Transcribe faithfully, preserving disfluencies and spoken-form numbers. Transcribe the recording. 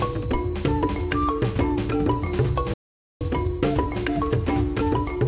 (no speech)